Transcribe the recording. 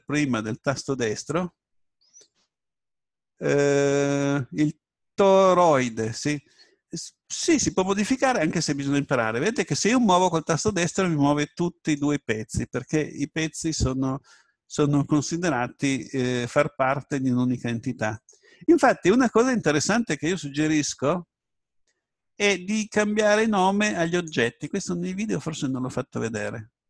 prima del tasto destro. Il toroide, sì, si può modificare anche se bisogna imparare. Vedete che se io muovo col tasto destro mi muove tutti e due i pezzi, perché i pezzi sono considerati far parte di un'unica entità. Infatti una cosa interessante che io suggerisco è di cambiare nome agli oggetti. Questo nei video forse non l'ho fatto vedere.